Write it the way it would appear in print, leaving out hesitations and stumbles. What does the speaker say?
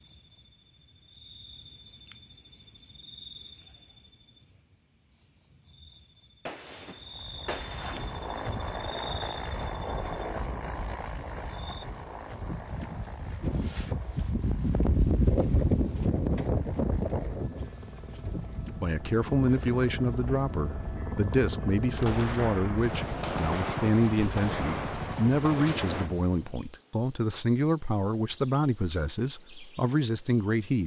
By a careful manipulation of the dropper, the disc may be filled with water which, notwithstanding the intensity, never reaches the boiling point, to the singular power which the body possesses of resisting great heat.